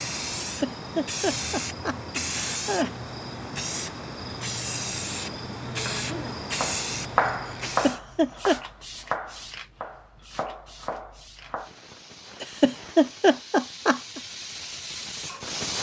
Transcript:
(no speech)